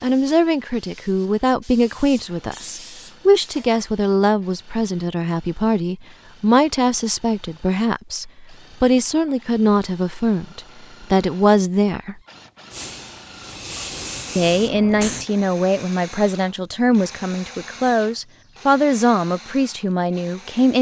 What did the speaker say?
an observing critic who, without being acquainted with us, wished to guess whether love was present at our happy party, might have suspected, perhaps, but he certainly could not have affirmed, that it was there. In 1908, when my presidential term was coming to a close, Father Zahm, a priest whom I knew, came